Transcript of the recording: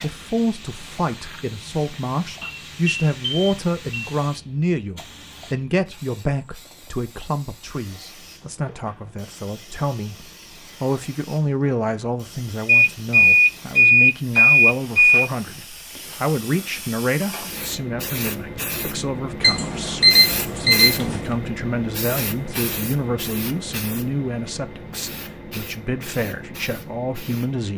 If forced to fight in a salt marsh, you should have water and grass near you, and get your back to a clump of trees. Let's not talk of that, Philip. Tell me. Oh, if you could only realize all the things I want to know. I was making now well over 400. I would reach Nareda soon after midnight. Quicksilver of commerce. So these have become to tremendous value through its universal use in new antiseptics, which bid fair to check all human disease.